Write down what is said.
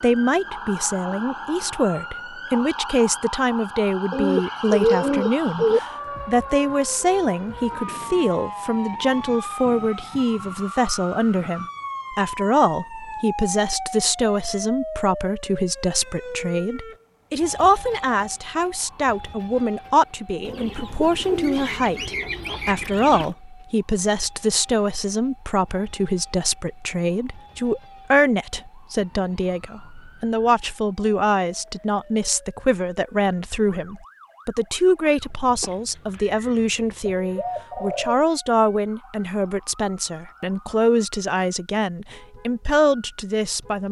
they might be sailing eastward, in which case the time of day would be late afternoon. That they were sailing he could feel from the gentle forward heave of the vessel under him. After all, he possessed the stoicism proper to his desperate trade. It is often asked how stout a woman ought to be in proportion to her height. After all, he possessed the stoicism proper to his desperate trade. "To earn it," said Don Diego, and the watchful blue eyes did not miss the quiver that ran through him. But the two great apostles of the evolution theory were Charles Darwin and Herbert Spencer, and closed his eyes again, impelled to this by the